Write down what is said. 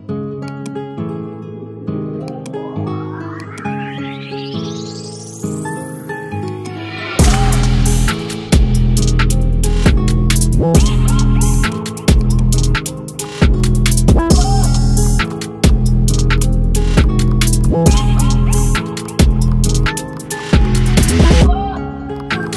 (no speech)